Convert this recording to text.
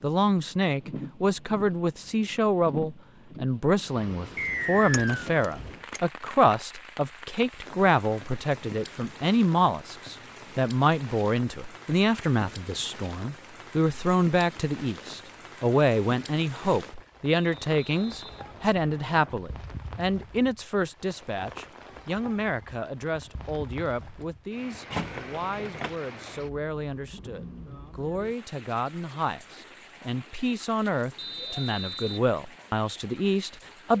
The long snake was covered with seashell rubble and bristling with foraminifera. A crust of caked gravel protected it from any mollusks that might bore into it. In the aftermath of this storm, we were thrown back to the east. Away went any hope. The undertakings had ended happily, and in its first dispatch, Young America addressed Old Europe with these wise words so rarely understood: "Glory to God in the highest, and peace on earth to men of good will." Miles to the east, a